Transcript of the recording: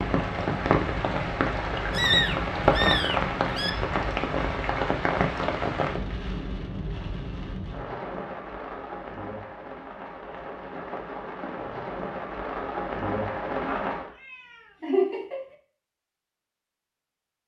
(no speech)